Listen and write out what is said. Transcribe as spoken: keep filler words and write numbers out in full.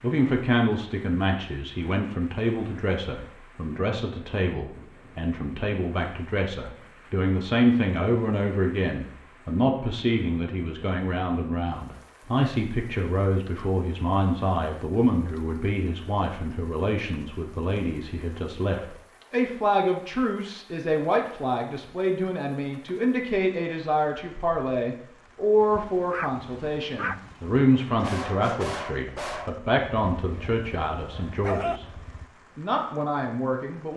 Looking for candlestick and matches, he went from table to dresser, from dresser to table, and from table back to dresser, doing the same thing over and over again, and not perceiving that he was going round and round. An icy picture rose before his mind's eye of the woman who would be his wife and her relations with the ladies he had just left. A flag of truce is a white flag displayed to an enemy to indicate a desire to parley or for consultation. The rooms fronted to Athol Street, but backed on to the churchyard of Saint George's. Not when I am working, but